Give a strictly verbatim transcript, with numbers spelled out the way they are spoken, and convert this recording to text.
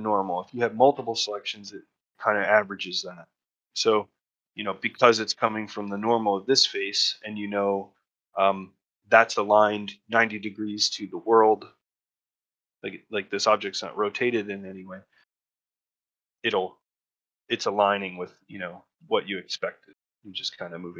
normal. If you have multiple selections, it kind of averages that. So, you know, because it's coming from the normal of this face, and you know um, that's aligned ninety degrees to the world, like like this object's not rotated in any way, it'll it's aligning with, you know, what you expected. You just kind of moving